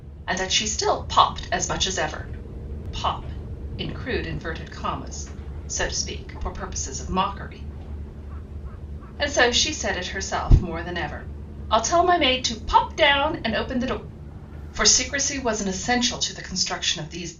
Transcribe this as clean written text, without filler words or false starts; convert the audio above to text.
and that she still popped as much as ever. Pop, in crude inverted commas, so to speak, for purposes of mockery. And so she said it herself more than ever. I'll tell my maid to pop down and open the door. For secrecy was an essential to the construction of these